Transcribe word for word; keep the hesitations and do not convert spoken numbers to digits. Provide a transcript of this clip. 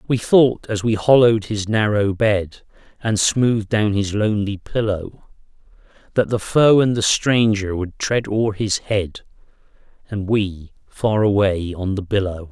We thought as we hollowed his narrow bed and smoothed down his lonely pillow, that the foe and the stranger would tread o'er his head, and we far away on the billow.